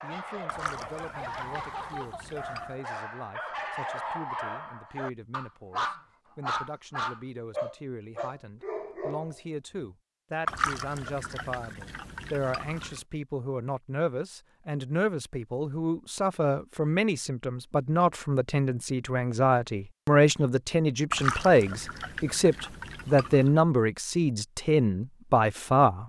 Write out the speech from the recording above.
The influence on the development of neurotic cue of certain phases of life, such as puberty and the period of menopause, when the production of libido is materially heightened, belongs here too. That is unjustifiable. There are anxious people who are not nervous, and nervous people who suffer from many symptoms, but not from the tendency to anxiety. Commemoration of the 10 Egyptian plagues, except that their number exceeds 10 by far.